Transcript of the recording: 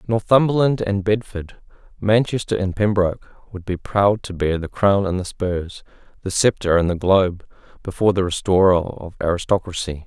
Northumberland and Bedford, Manchester and Pembroke would be proud to bear the crown and the spurs, the sceptre and the globe, before the restorer of aristocracy.